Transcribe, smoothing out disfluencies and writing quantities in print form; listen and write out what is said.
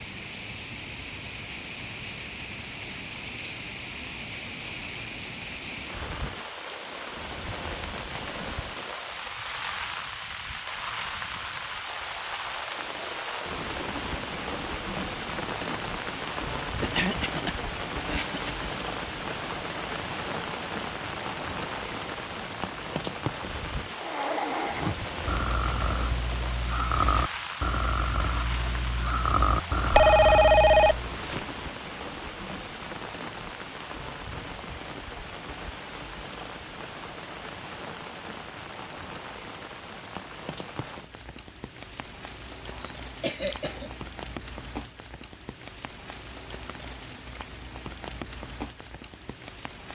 (no speech)